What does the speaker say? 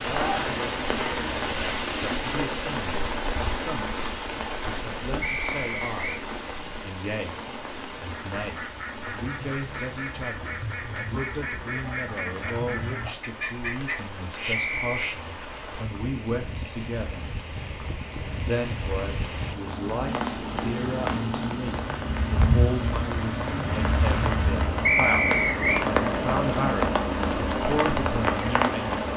these things have done it, and have learnt to say aye, and yea, and nay, and we gazed at each other, and looked at the green meadow o'er which the cool evening was just passing, and we wept together. Then, boy, was life dearer unto me than all my wisdom had ever been. In fact, I had found a variety which poured upon a new engine.